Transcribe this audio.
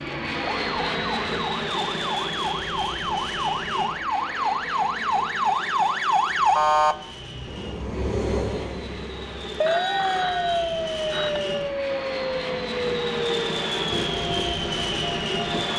(no speech)